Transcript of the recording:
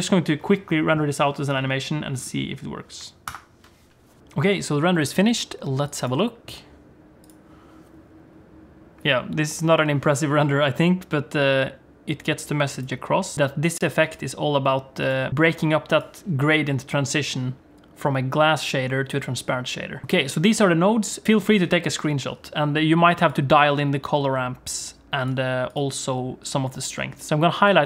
Just going to quickly render this out as an animation and see if it works. Okay, so the render is finished. Let's have a look. Yeah, this is not an impressive render, I think, but it gets the message across that this effect is all about breaking up that gradient transition from a glass shader to a transparent shader. Okay, so these are the nodes. Feel free to take a screenshot, and you might have to dial in the color ramps and also some of the strength. So I'm gonna highlight